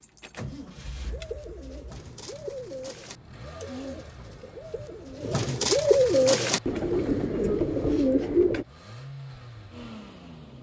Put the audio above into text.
(no speech)